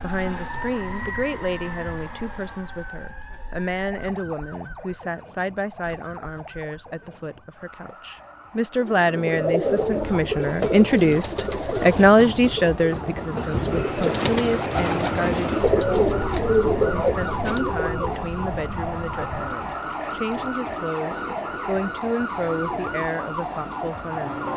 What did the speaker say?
Behind the screen, the great lady had only 2 persons with her, a man and a woman, who sat side by side on armchairs at the foot of her couch. Mr Vladimir and the Assistant Commissioner, introduced, acknowledged each other's existence with punctilious and guarded airs, and spent some time between the bedroom and the dressing-room, changing his clothes, going to and fro with the air of a thoughtful son-in-law.